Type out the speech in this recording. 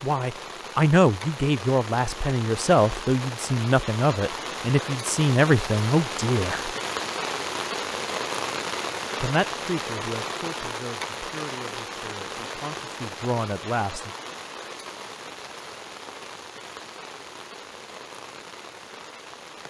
Why, I know you gave your last penny yourself, though you'd seen nothing of it, and if you'd seen everything, oh dear. From that creature who had so preserved the purity of his spirit, was consciously drawn at last.